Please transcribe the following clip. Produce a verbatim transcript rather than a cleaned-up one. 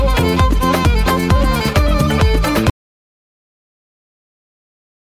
(no speech)